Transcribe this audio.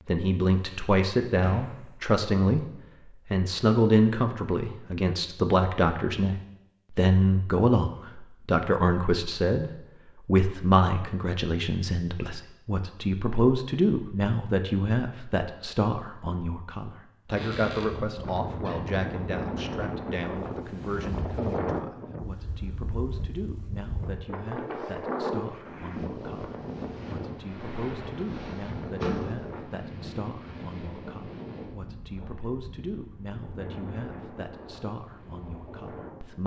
Then he blinked twice at Val, trustingly, and snuggled in comfortably against the Black Doctor's neck. "Then go along," Dr. Arnquist said, "with my congratulations and blessing. What do you propose to do now that you have that star on your collar?" Tiger got the request off while Jack and Dal strapped down for the conversion to Code Drive. "What do you propose to do now that you have that star on your collar? What do you propose to do now that you have that star on your collar? What do you propose to do now that you have that star on your collar?"